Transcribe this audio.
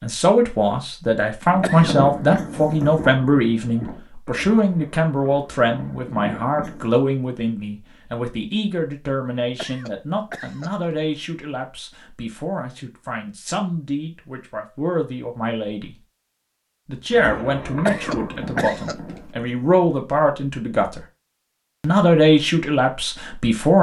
And so it was that I found myself that foggy November evening pursuing the Camberwell tram with my heart glowing within me, and with the eager determination that not another day should elapse before I should find some deed which was worthy of my lady. The chair went to Matchwood at the bottom, and we rolled apart into the gutter. Another day should elapse before